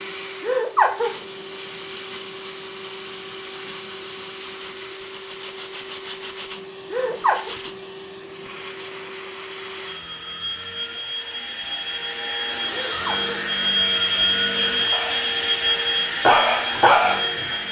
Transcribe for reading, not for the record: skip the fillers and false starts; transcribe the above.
(no speech)